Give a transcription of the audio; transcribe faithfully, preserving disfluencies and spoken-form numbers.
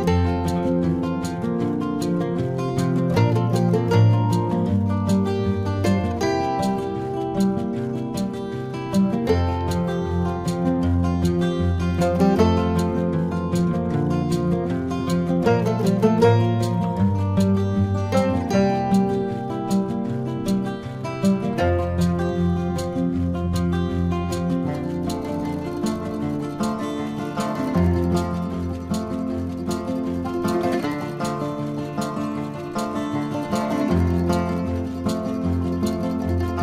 (no speech)